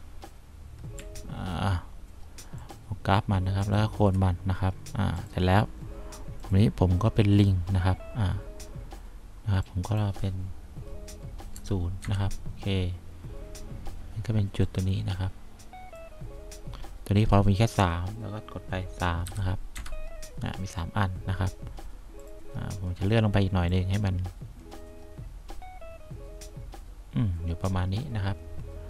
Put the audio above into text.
กราฟมันนะครับแล้วก็โคนมันนะครับเสร็จแล้ววันนี้ผมก็เป็นลิงนะครับผมก็เป็น0นะครับโอเคมันก็เป็นจุดตัวนี้นะครับตัวนี้พอมีแค่3แล้วก็กดไป3นะครับมี3อันนะครับผมจะเลื่อนลงไปอีกหน่อยนึงให้มันอยู่ประมาณนี้นะครับ